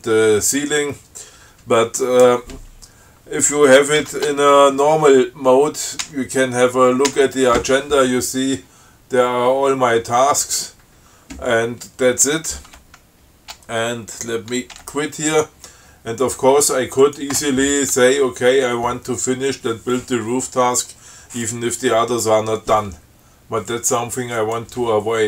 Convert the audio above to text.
the ceiling, but if you have it in a normal mode, you can have a look at the agenda. You see there are all my tasks, and that's it. And let me quit here. And of course I could easily say, okay, I want to finish that build the roof task even if the others are not done. But that's something I want to avoid.